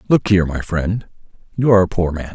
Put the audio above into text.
"Look here, my friend, you are a poor man.